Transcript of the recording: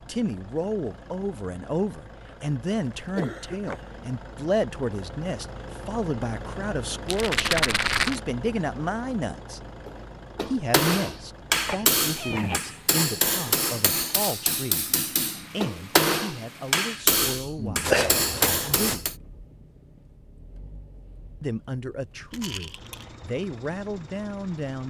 Timmy rolled over and over, and then turned tail and fled toward his nest, followed by a crowd of squirrels shouting, "He's been digging up my nuts." He had a nest, thatched with leaves, in the top of a tall tree, and he had a little squirrel wife, Biddy. Them under a tree root. They rattled down